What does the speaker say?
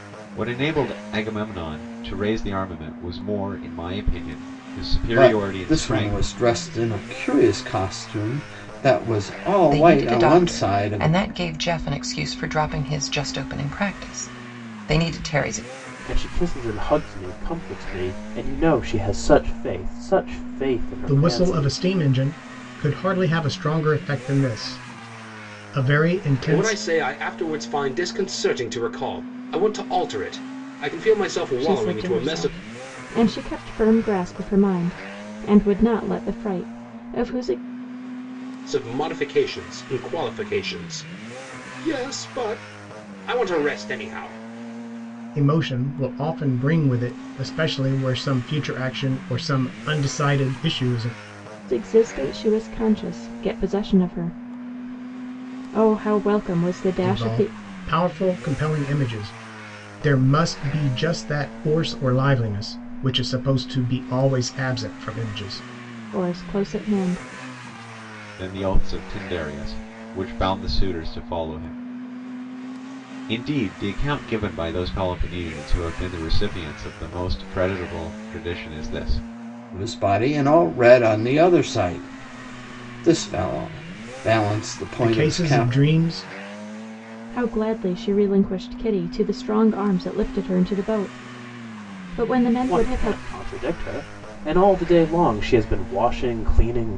What enabled Agamemnon to raise the armament was more, in my opinion, his superiority in strength. This one was dressed in a curious costume that was all white on one side. And that gave Jeff an excuse for dropping his just opening practice. They needed Terry's. And she kisses and hugs me, comforts me, and you know she has such faith in her. The whistle of a steam engine could hardly have a stronger effect than this. A very intense... And what I say I afterwards find disconcerting to recall. I want to alter it. I can feel myself wallowing into a mess of... And she kept firm grasp of her mind, and would not let the fright of whose... of modifications and qualifications. Yes, but I want to rest anyhow. Emotion will often bring with it, especially where some future action or some undecided issues... existence she was conscious get possession of her. Oh, how welcome was the dash of the... powerful, compelling images. There must be just that force or liveliness, which is supposed to be always absent from images. Or is close at hand. Then the oaths of Tyndareus, which bound the suitors to follow him. Indeed, the account given by those Peloponnesians who have been the recipients of the most creditable tradition is this. His body and all red on the other side. This fellow balanced the point the cases of dreams. How gladly she relinquished Kitty to the strong arms that lifted her into the boat. But when the men would have contradict her, and all the day long she has been washing, cleaning,